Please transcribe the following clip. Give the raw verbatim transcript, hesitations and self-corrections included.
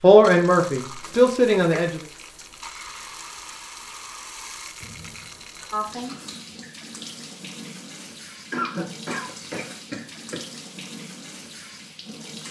Fuller and Murphy, still sitting on the edge of the... Coughing.